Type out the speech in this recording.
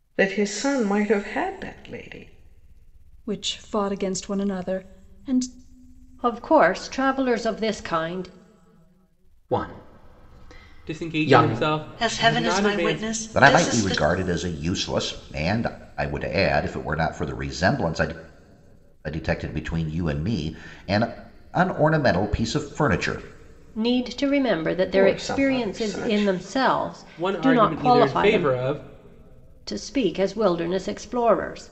that his son might have had that lady, which fought against one another, and of course travellers of this kind. 1. Disengaging himself. As heaven is my witness, that I might be regarded as a useless, and I would add, if it were not for the resemblance I detected between you and me, an unornamental piece of furniture. Need to remember that their experiences in themselves do not qualify them to speak as wilderness explorers.